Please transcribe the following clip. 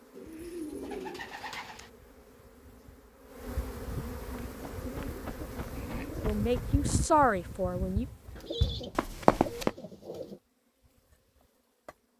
Will make you sorry for when you...